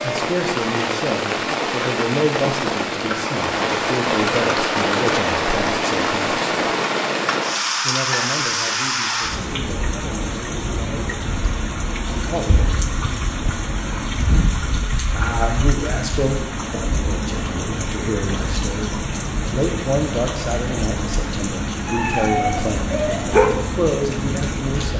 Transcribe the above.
It scarcely needs saying that there were no vestiges to be seen of the fearful relics from the original vast silk house. Whenever a member had reason to exclude any other member, he would come over. Always. You rascal, cried the old gentleman, after hearing my story. Late one dark Saturday night in September, we carried our plan into effect, for it was in the afternoon sun.